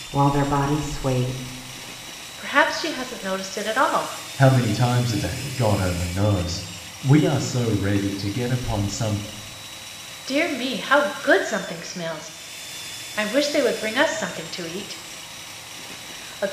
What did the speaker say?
while their bodies swayed. Perhaps she hasn't noticed it at all. How many times a day, God only knows. We are so ready to get upon some... Dear me, how good something smells. I wish they would bring us something to eat.